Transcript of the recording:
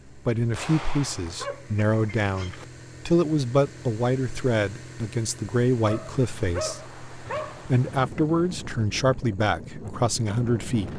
but in a few pieces narrowed down, till it was but a whiter thread against the gray-white cliff face, and afterwards turned sharply back, crossing 100 feet